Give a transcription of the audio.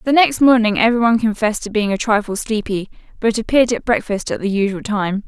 The next morning everyone confessed to being a trifle sleepy, but appeared at breakfast at the usual time.